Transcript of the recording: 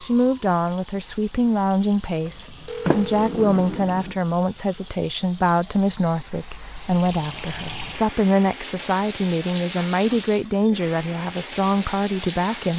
She moved on with her sweeping, lounging pace, and Jack Wilmington, after a moment's hesitation, bowed to Miss Northwick and went after her. "It's up in the next society meeting. There's a mighty great danger that he'll have a strong party to back him,"